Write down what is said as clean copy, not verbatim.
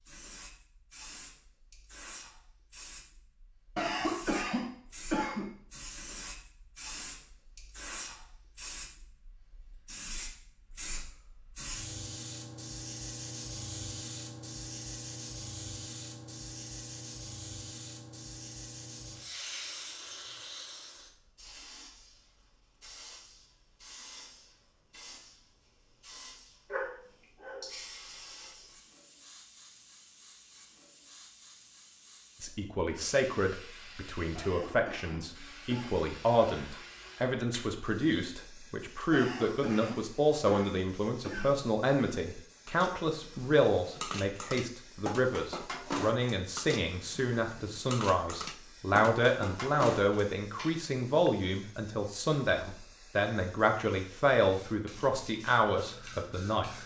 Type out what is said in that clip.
Equally sacred, between two affections equally ardent. Evidence was produced which proved that Goodenough was also under the influence of personal enmity. Countless rills make haste to the rivers, running and singing soon after sunrise, louder and louder with increasing volume until sundown. Then they gradually fail through the frosty hours of the night.